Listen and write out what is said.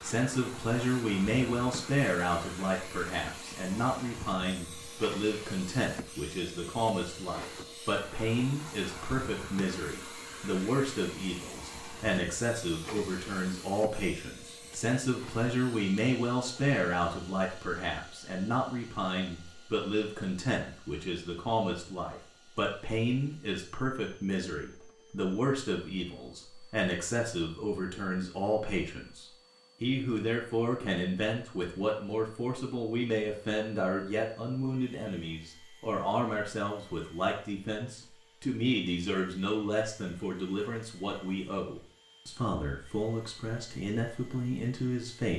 Sense of pleasure we may well spare out of life perhaps, and not repine, but live content, which is the calmest life. But pain is perfect misery, the worst of evils, and excessive overturns all patience. Sense of pleasure we may well spare out of life perhaps, and not repine, but live content, which is the calmest life. But pain is perfect misery, the worst of evils, and excessive overturns all patience. He who therefore can invent with what more forcible we may offend our yet unwounded enemies, or arm ourselves with like defense, to me deserves no less than for deliverance what we owe. His father, full expressed ineffably into his face,